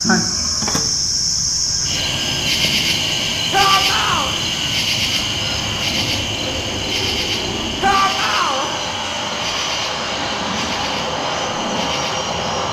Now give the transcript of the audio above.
(no speech)